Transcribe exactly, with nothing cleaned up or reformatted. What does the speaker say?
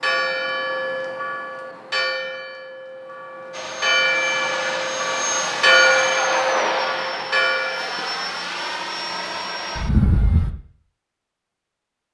(no speech)